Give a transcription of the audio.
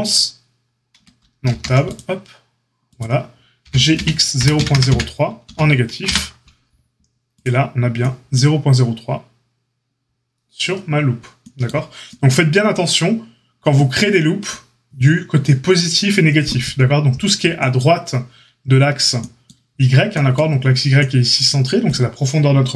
Donc tab, hop, voilà, gx 0.03 en négatif. Et là, on a bien 0.03 sur ma loupe. D'accord? Donc faites bien attention quand vous créez des loops du côté positif et négatif. D'accord? Donc tout ce qui est à droite de l'axe Y, hein, d'accord? Donc l'axe Y est ici centré, donc c'est la profondeur de notre